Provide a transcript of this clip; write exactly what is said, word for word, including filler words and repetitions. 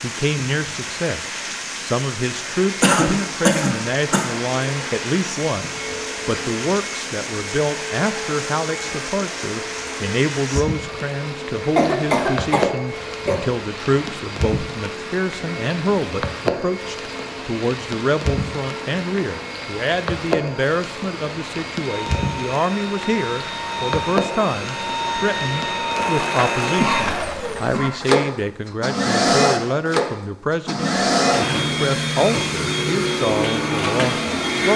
He came near success, some of his troops penetrating the national line at least once, but the works that were built after Halleck's departure enabled Rosecrans to hold his position until the troops of both McPherson and Hurlbut approached towards the rebel front and rear. To add to the embarrassment of the situation, the Army was here, for the first time, threatened with opposition. I received a congratulatory letter from the President, which expressed also his sorrow for the loss